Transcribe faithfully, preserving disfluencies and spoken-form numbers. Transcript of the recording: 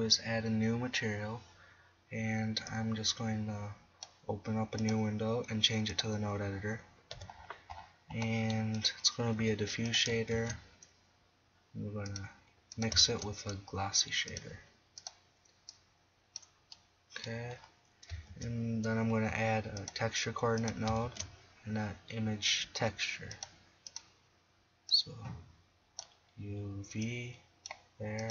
is add a new material, and I'm just going to open up a new window and change it to the node editor, and it's going to be a diffuse shader. We're going to mix it with a glossy shader. Okay, and then I'm going to add a texture coordinate node and that image texture. So U V there.